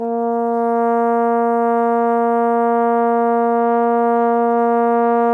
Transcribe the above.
(no speech)